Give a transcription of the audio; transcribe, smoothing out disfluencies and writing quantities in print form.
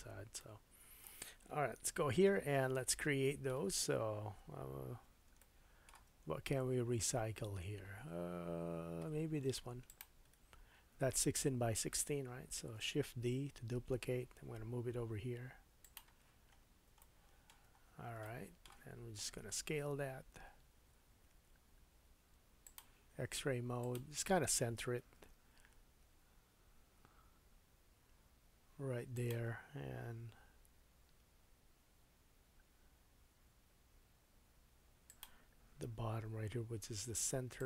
side. So all right, let's go here and let's create those. So what can we recycle here? Maybe this one. That's 16 by 16, right? So Shift D to duplicate. I'm going to move it over here. All right, and we're just going to scale that. X-ray mode, just kind of center it right there, and the bottom right here, which is the center.